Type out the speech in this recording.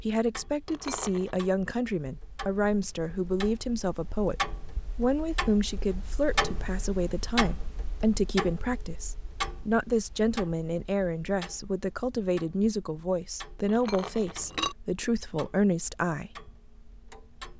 He had expected to see a young countryman, a rhymester who believed himself a poet, one with whom she could flirt to pass away the time, and to keep in practice. Not this gentleman in air and dress, with the cultivated musical voice, the noble face, the truthful, earnest eye.